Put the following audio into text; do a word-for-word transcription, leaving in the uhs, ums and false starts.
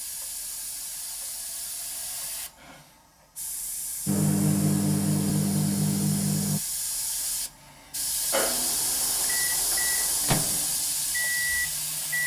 (no speech)